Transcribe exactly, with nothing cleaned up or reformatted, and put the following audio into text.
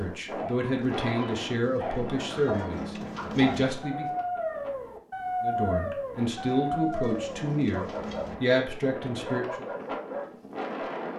Church, though it had retained a share of popish ceremonies, may justly be adorned, and still to approach too near the abstract and spiritual